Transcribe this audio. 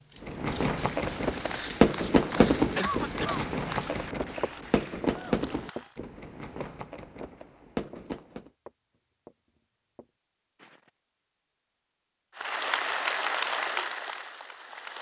(no speech)